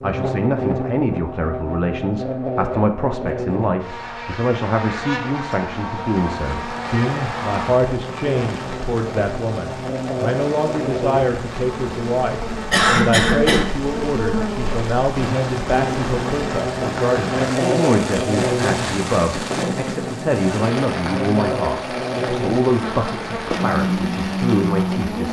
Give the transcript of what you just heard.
I shall say nothing to any of your clerical relations as to my prospects in life until I shall have received your sanction for doing so. King, my heart is changed towards that woman. I no longer desire to take her to wife, but I pray that you will order that she shall now be handed back to her princess and guarded. All exactly as the above, except to tell you that I love you with all my heart. All those buckets of claret which you threw in my teeth